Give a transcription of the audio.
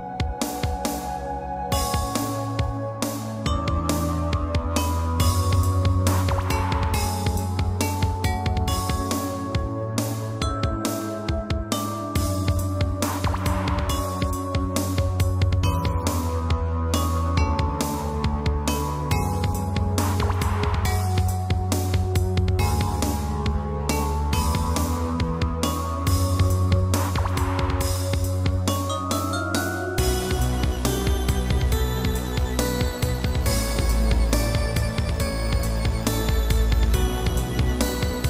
(no speech)